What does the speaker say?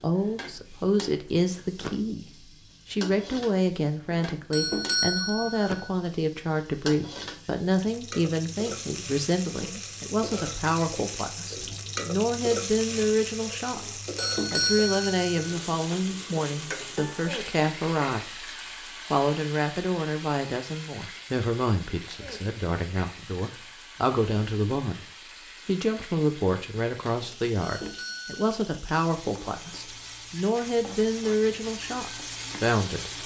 Oh, suppose it is the key. She raked away again frantically, and hauled out a quantity of charred debris, but nothing even faintly resembling. It wasn't a powerful blast, nor had been the original shot. At 3:11 a.m. the following morning, the first calf arrived, followed in rapid order by a dozen more. "Never mind," Peterson said, darting out the door. "I'll go down to the barn." He jumped from the porch and ran across the yard. It wasn't a powerful blast, nor had been the original shot. "Found it,"